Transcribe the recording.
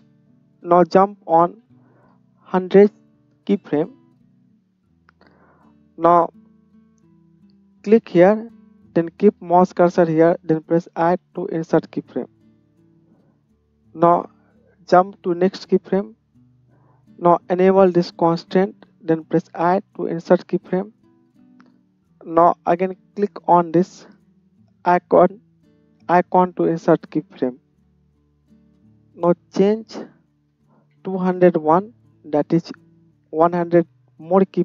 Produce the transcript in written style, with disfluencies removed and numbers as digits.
Now jump on 100th keyframe. Now click here, then keep mouse cursor here, then press add to insert keyframe. Now jump to next keyframe. Now enable this constraint, then press add to insert keyframe. Now again click on this icon to insert keyframe. Now change 201, that is 100 more keyframe.